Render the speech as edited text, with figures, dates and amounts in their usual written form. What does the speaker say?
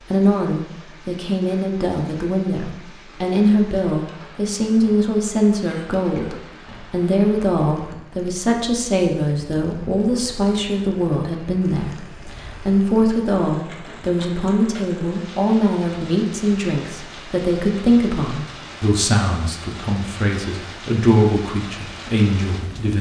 and anon there came in a dove at the window, and in her bill there seemed a little censer of gold, and therewithal there was such a savour as though all the spicery of the world had been there. And forthwithal there was upon the table all manner of meats and drinks that they could think upon. Those sounds that Tom Fraser's adorable creature, angel, divinity,